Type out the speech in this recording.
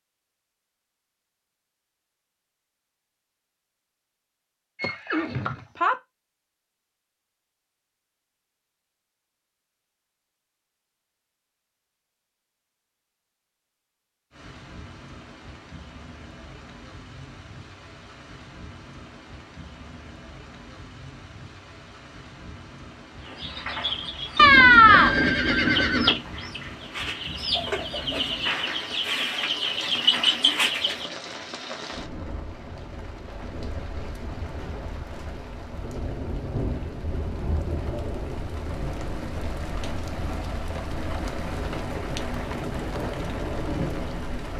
Pop.